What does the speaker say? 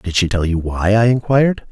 Did she tell you why I inquired?